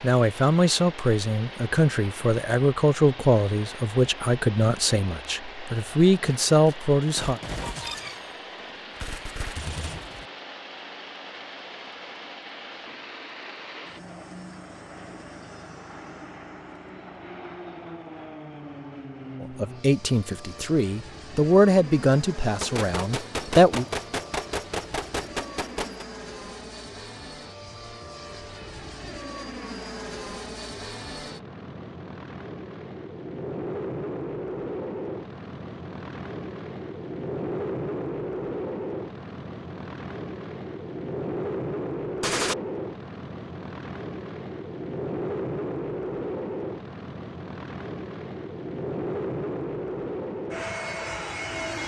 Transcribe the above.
Now I found myself praising a country for the agricultural qualities of which I could not say much. But if we could sell produce hot... of 1853, the word had begun to pass around that